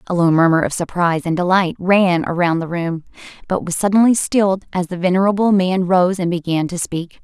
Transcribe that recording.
A low murmur of surprise and delight ran around the room, but was suddenly stilled as the venerable man rose and began to speak.